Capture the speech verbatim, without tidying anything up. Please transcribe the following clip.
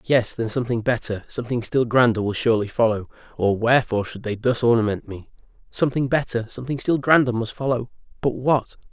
Yes, then something better, something still grander will surely follow, or wherefore should they thus ornament me? Something better, something still grander must follow. But what?